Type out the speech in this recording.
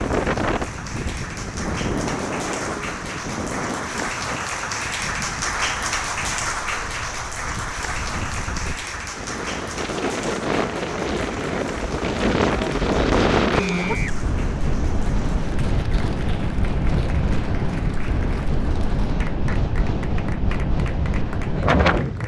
(no speech)